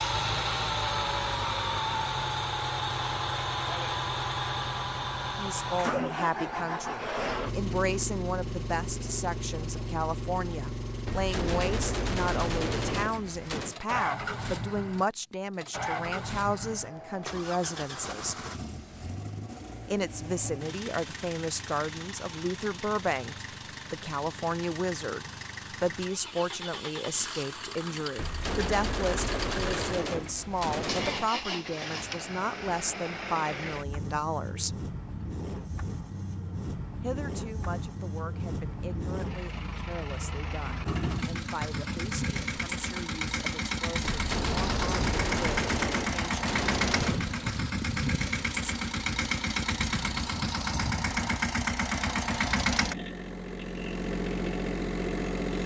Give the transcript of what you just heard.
Peaceful and happy country, embracing one of the best sections of California, laying waste not only the towns in its path, but doing much damage to ranch houses and country residences. In its vicinity are the famous gardens of Luther Burbank, the California Wizard, but these fortunately escaped injury. The death list appears to have been small, but the property damage was not less than $5 million. Hitherto much of the work had been ignorantly and carelessly done, and by the hasty and premature use of explosives long on before implementation.